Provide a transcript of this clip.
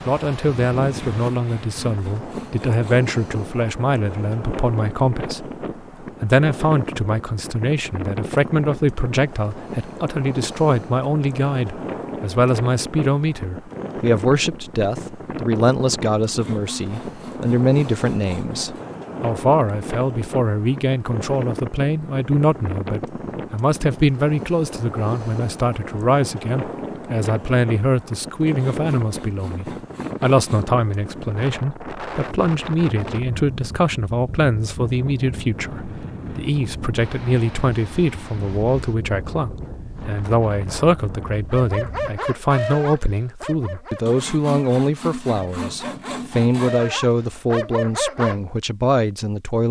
Not until their lights were no longer discernible did I venture to flash my little lamp upon my compass. And then I found, to my consternation, that a fragment of the projectile had utterly destroyed my only guide, as well as my speedometer. We have worshipped death, the relentless goddess of mercy, under many different names. How far I fell before I regained control of the plane, I do not know, but I must have been very close to the ground when I started to rise again, as I plainly heard the squealing of animals below me. I lost no time in explanation, but plunged immediately into a discussion of our plans for the immediate future. The eaves projected nearly 20 feet from the wall to which I clung, and though I encircled the great building, I could find no opening through them. To those who long only for flowers, fain would I show the full-blown spring which abides in the toilet